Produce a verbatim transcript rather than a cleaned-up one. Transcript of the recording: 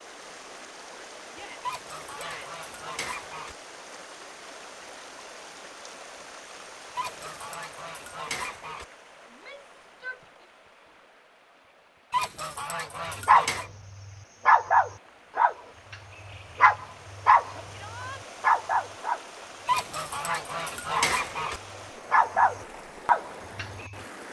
(no speech)